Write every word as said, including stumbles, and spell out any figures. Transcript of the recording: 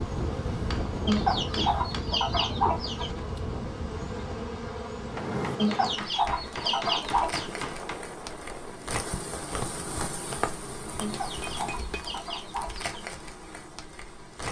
(no speech)